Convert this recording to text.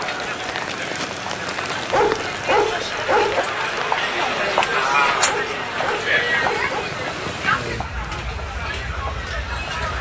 (no speech)